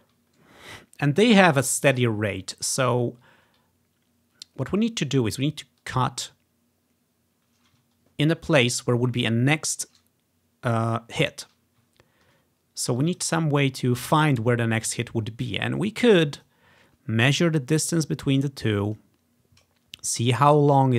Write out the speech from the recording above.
And they have a steady rate. So what we need to do is we need to cut in a place where would be a next hit. So we need some way to find where the next hit would be. And we could measure the distance between the two, see how long